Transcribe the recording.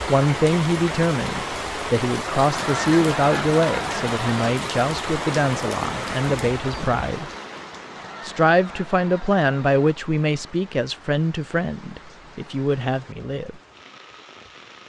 One thing he determined, that he would cross the sea without delay, so that he might joust with the dansellon, and abate his pride. Strive to find a plan by which we may speak as friend to friend, if you would have me live.